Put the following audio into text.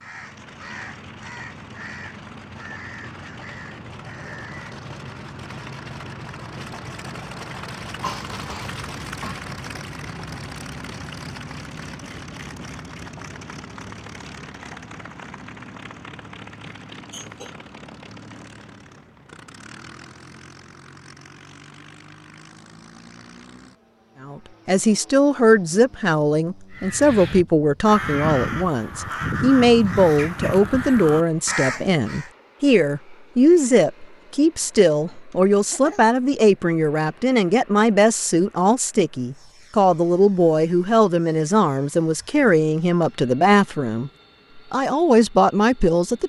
As he still heard Zip howling and several people were talking all at once, he made bold to open the door and step in. "Here, you Zip, keep still or you'll slip out of the apron you're wrapped in and get my best suit all sticky," called the little boy who held him in his arms and was carrying him up to the bathroom. "I always bought my pills at the